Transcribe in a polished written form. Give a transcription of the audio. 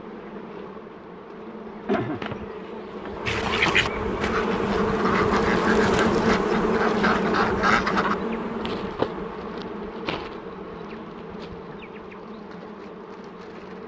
(no speech)